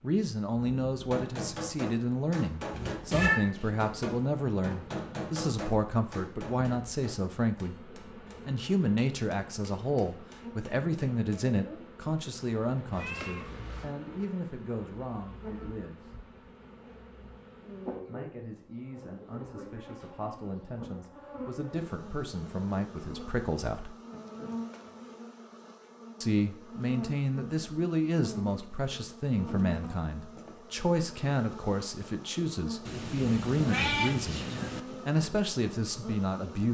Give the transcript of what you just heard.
Reason only knows what it has succeeded in learning. Some things perhaps it will never learn. This is a poor comfort, but why not say so frankly? And human nature acts as a whole, with everything that is in it, consciously or unconsciously, and even if it goes wrong, it lives. Mike at his ease and unsuspicious of hostile intentions was a different person from Mike with his prickles out. Maintain that this really is the most precious thing for mankind. Choice can, of course, if it chooses, be in agreement with reason, and especially if this be not abused